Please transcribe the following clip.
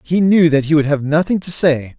He knew that he would have nothing to say,